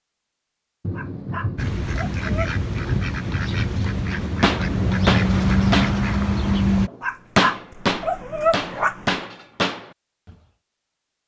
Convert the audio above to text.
(no speech)